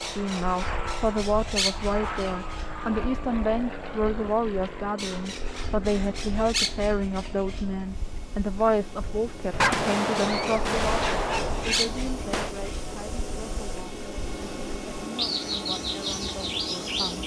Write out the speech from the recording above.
now, for the water was wide there. On the eastern bank were the warriors gathering, for they had beheld the faring of those men, and the voice of Wolfcap came to them across the water. If they deemed their great tidings were for water, and they had not what errand those were come.